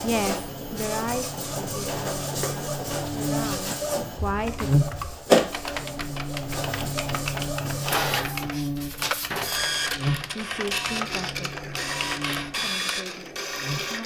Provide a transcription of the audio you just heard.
Yes, the rice is white. This is pink packet.